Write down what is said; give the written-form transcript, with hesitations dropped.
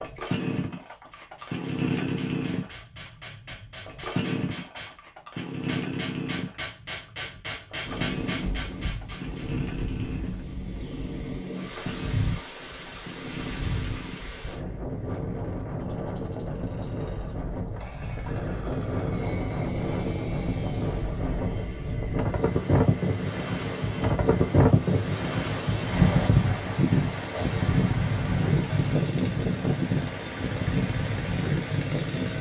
(no speech)